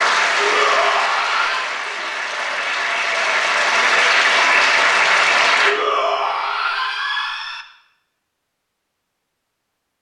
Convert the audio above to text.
(no speech)